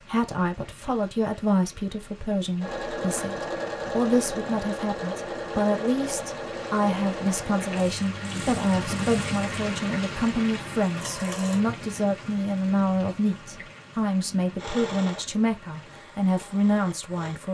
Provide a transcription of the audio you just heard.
Had I but followed your advice, beautiful Persian, he said, all this would not have happened, but at least I have this consolation, that I have spent my fortune in the company of friends who will not desert me in an hour of need. I made the pilgrimage to Mecca, and have renounced wine for